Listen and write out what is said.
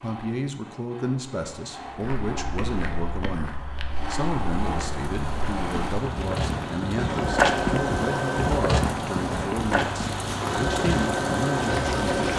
Pompiers were clothed in asbestos, over which was a network of iron. Some of them, it is stated, who wore double gloves and manacles, killed red-headed larvae during 4 minutes, which came from an injection